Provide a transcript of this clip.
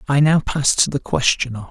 I now pass to the questioner.